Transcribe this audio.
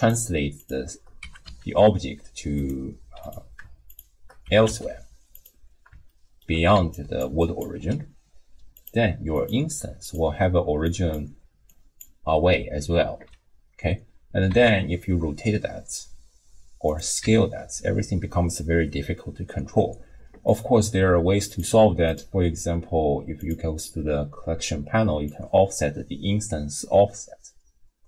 translate the object to elsewhere beyond the world origin, then your instance will have an origin away as well. Okay, and then if you rotate that or scale that, everything becomes very difficult to control. Of course, there are ways to solve that. For example, if you go to the collection panel, you can offset the instance offset.